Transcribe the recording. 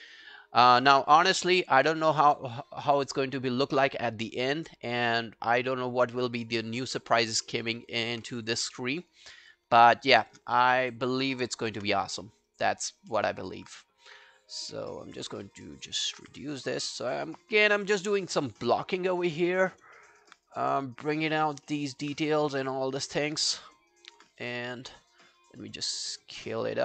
Now, honestly, I don't know how it's going to be look like at the end, and I don't know what will be the new surprises coming into this stream. But yeah, I believe it's going to be awesome. That's what I believe. So I'm just going to reduce this. So I'm just doing some blocking over here, bringing out these details and all these things, and let me just scale it up.